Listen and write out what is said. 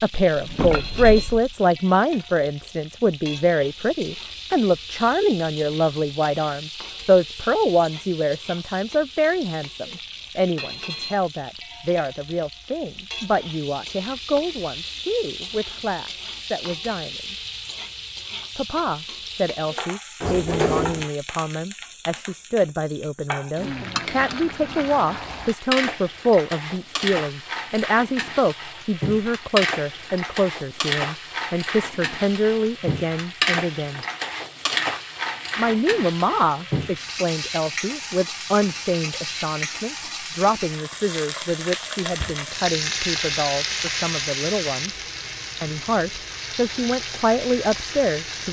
A pair of gold bracelets like mine, for instance, would be very pretty and look charming on your lovely white arm. Those pearl ones you wear sometimes are very handsome. Anyone can tell that they are the real thing. But you ought to have gold ones, too, with clasps set with diamonds." "Papa," said Elsie, gazing longingly upon them as she stood by the open window, "can't we take a walk?" His tones were full of deep feeling, and as he spoke he drew her closer and closer to him, and kissed her tenderly again and again. "My new mamma!" exclaimed Elsie, with unfeigned astonishment, dropping the scissors with which she had been cutting paper dolls for some of the little ones. Any heart, so she went quietly upstairs to